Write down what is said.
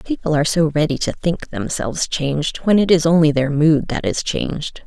People are so ready to think themselves changed when it is only their mood that is changed.